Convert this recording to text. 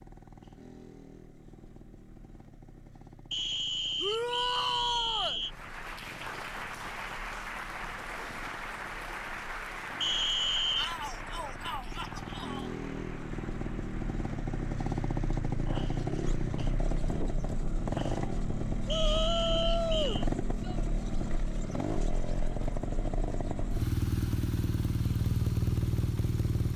(no speech)